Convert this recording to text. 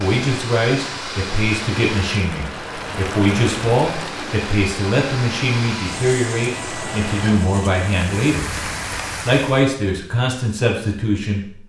Wages rise, it pays to get machinery. If wages fall, it pays to let the machinery deteriorate and to do more by hand labor. Likewise, there's constant substitution